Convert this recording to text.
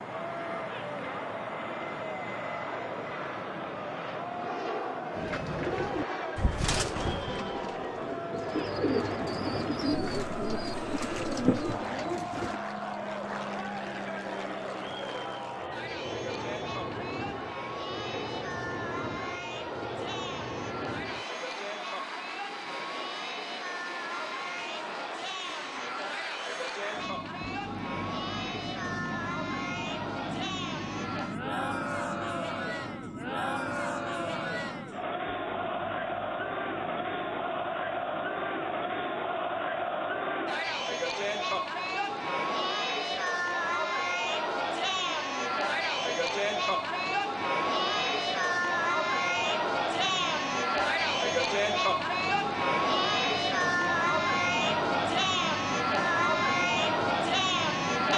(no speech)